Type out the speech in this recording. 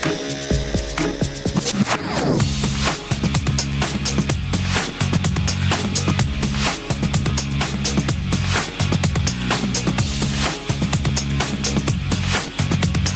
(no speech)